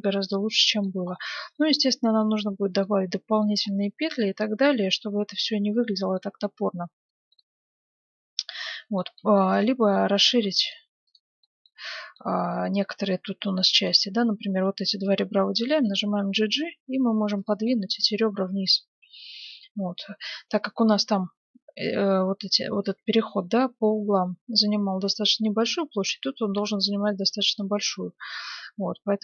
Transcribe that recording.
гораздо лучше, чем было. Ну, естественно, нам нужно будет добавить дополнительные петли и так далее, чтобы это все не выглядело так топорно. Вот. Либо расширить некоторые тут у нас части, да, например, вот эти два ребра выделяем, нажимаем GG, и мы можем подвинуть эти ребра вниз. Вот. Так как у нас там вот этот переход, да, по углам занимал достаточно небольшую площадь, тут он должен занимать достаточно большую. Вот, поэтому